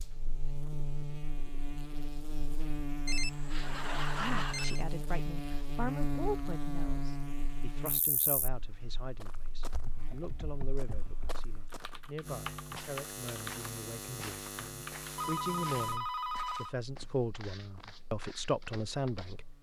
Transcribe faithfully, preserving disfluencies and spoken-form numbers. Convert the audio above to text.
Ah, she added, brightening. Farmer Boldwood knows. He thrust himself out of his hiding place and looked along the river but could see nothing. Nearby, the ferret murmured in the awakened wood, and, reaching the morning, the pheasants called to one another. Off it stopped on a sandbank